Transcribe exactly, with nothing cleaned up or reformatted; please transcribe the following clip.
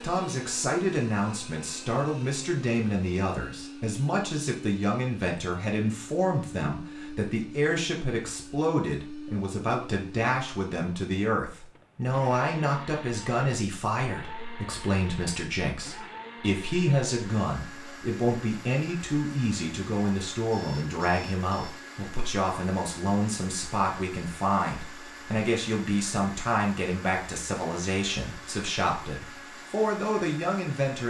Tom's excited announcement startled Mister Damon and the others, as much as if the young inventor had informed them that the airship had exploded and was about to dash with them to the Earth. "No, I knocked up his gun as he fired," explained Mister Jenks. "If he has a gun, it won't be any too easy to go in the storeroom and drag him out. We'll put you off in the most lonesome spot we can find, and I guess you'll be some time getting back to civilization," said Shopton. For though the young inventor